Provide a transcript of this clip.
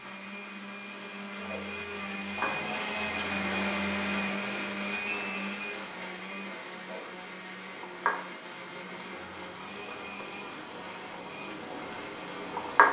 (no speech)